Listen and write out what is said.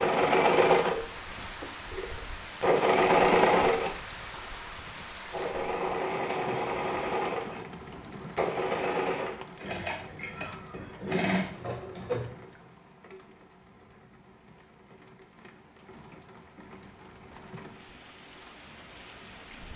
(no speech)